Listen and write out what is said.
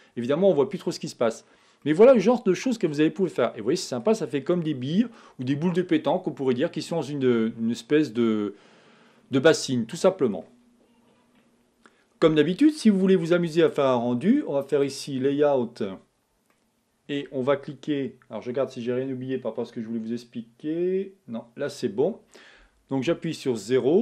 Évidemment, on ne voit plus trop ce qui se passe. Mais voilà le genre de choses que vous allez pouvoir faire. Et vous voyez, c'est sympa, ça fait comme des billes ou des boules de pétanque, on pourrait dire, qui sont dans une espèce de bassine, tout simplement. Comme d'habitude, si vous voulez vous amuser à faire un rendu, on va faire ici Layout. Et on va cliquer. Alors, je regarde si j'ai rien oublié par rapport à ce que je voulais vous expliquer. Non, là, c'est bon. Donc, j'appuie sur 0.